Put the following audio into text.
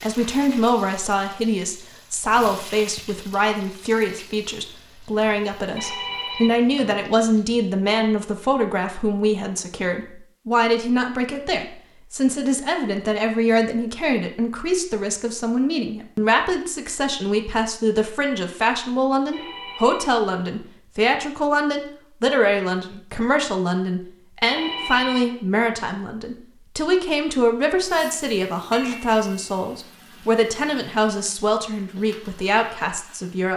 As we turned him over, I saw a hideous, sallow face with writhing, furious features, glaring up at us, and I knew that it was indeed the man of the photograph whom we had secured. Why did he not break it there, since it is evident that every yard that he carried it increased the risk of someone meeting him? In rapid succession we passed through the fringe of fashionable London, hotel London, theatrical London, literary London, commercial London, and, finally, maritime London, till we came to a riverside city of 100,000 souls, where the tenement houses swelter and reek with the outcasts of Europe.